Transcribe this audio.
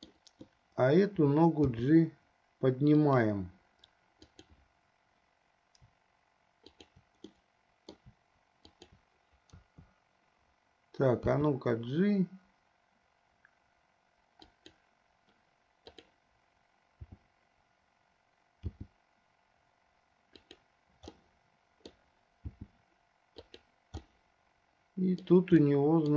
А эту ногу G поднимаем. Так, а ну-ка G. И тут у него,